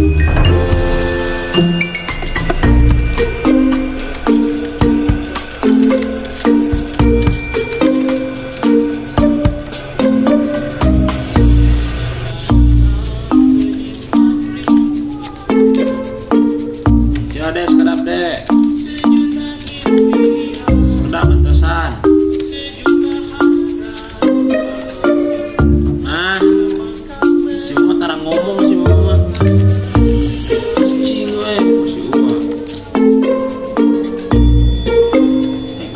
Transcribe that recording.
(no speech)